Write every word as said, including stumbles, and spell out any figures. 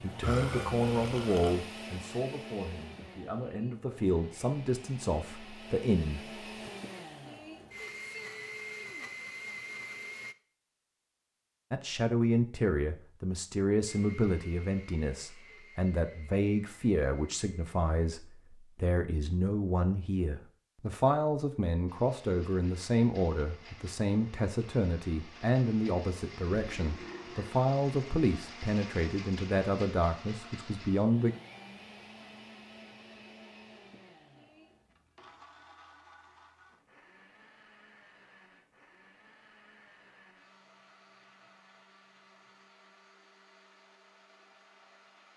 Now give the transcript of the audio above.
He turned the corner on the wall and saw before him, at the other end of the field, some distance off, the inn. That shadowy interior, the mysterious immobility of emptiness, and that vague fear which signifies, "There is no one here." The files of men crossed over in the same order, with the same taciturnity, and in the opposite direction. The files of police penetrated into that other darkness which was beyond the...